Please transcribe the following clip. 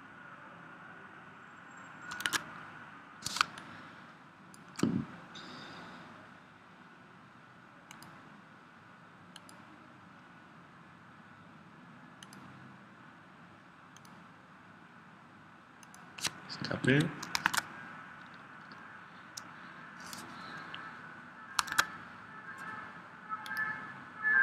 Stapel.